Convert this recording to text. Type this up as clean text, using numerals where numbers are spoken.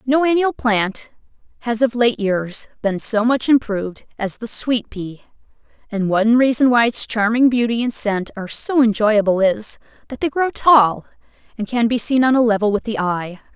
No annual plant has of late years been so much improved as the sweet pea. And one reason why its charming beauty and scent are so enjoyable is that they grow tall and can be seen on a level with the eye,